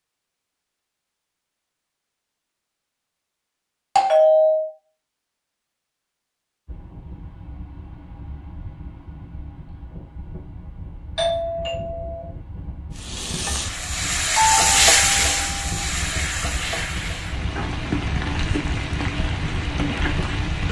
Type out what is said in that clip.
(no speech)